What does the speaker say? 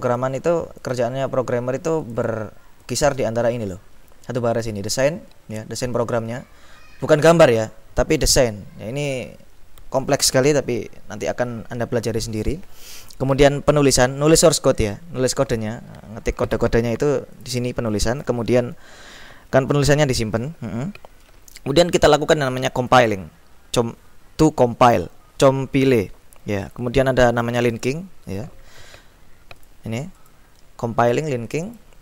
Programan itu kerjaannya programmer itu berkisar di antara ini loh. Satu baris ini desain ya, desain programnya. Bukan gambar ya, tapi desain. Ya, ini kompleks sekali tapi nanti akan Anda pelajari sendiri. Kemudian penulisan, nulis source code ya, nulis kodenya, ngetik kode-kodenya itu di sini penulisan. Kemudian kan penulisannya disimpan. Kemudian kita lakukan namanya compiling. To compile, compile ya. Kemudian ada namanya linking ya. Ini compiling, linking.